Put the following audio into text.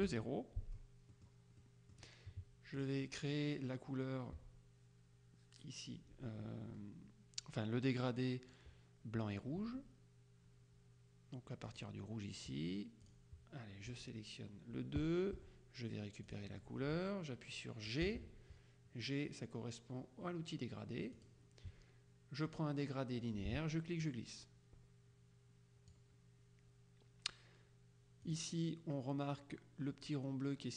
0. Je vais créer la couleur ici, enfin le dégradé blanc et rouge. Donc à partir du rouge ici, allez, je sélectionne le 2, je vais récupérer la couleur, j'appuie sur G. G, ça correspond à l'outil dégradé. Je prends un dégradé linéaire, je clique, je glisse. Ici, on remarque le petit rond bleu qui est